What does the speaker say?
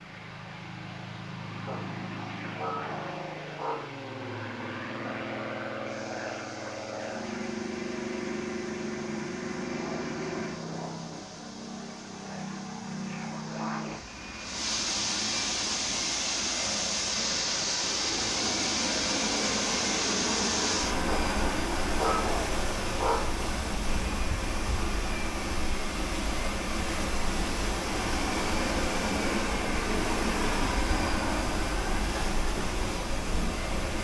(no speech)